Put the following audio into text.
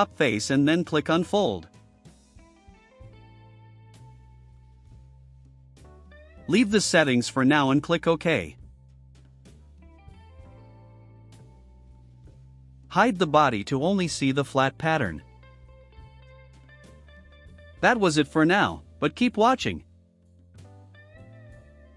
top face and then click Unfold. Leave the settings for now and click OK. Hide the body to only see the flat pattern. That was it for now, but keep watching.